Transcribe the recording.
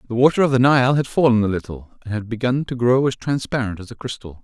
The water of the Nile had fallen a little, and had begun to grow as transparent as a crystal.